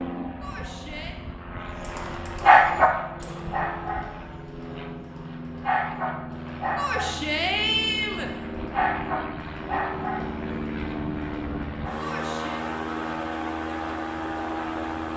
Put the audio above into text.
Horseshit! For shame! For shame!